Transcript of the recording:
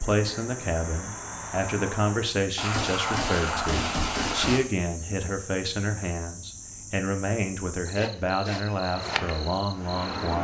place in the cabin, after the conversations just referred to, she again hid her face in her hands and remained with her head bowed in her lap for a long, long while.